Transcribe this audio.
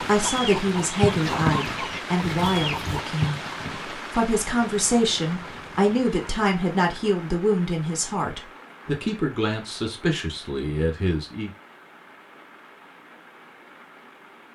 I saw that he was haggard-eyed and wild-looking. From his conversation, I knew that time had not healed the wound in his heart. The keeper glanced suspiciously at his